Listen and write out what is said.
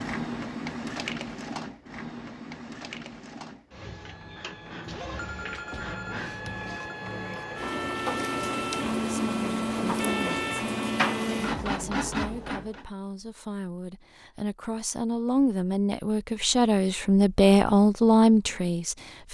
Placing snow-covered piles of firewood, and across and along them a network of shadows from the bare old lime trees